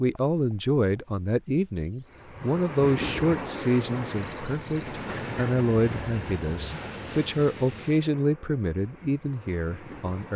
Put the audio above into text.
we all enjoyed on that evening one of those short seasons of perfect, unalloyed happiness which are occasionally permitted even here on earth.